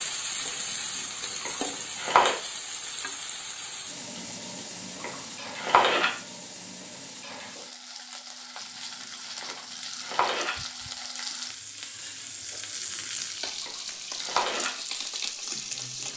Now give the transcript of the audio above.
(no speech)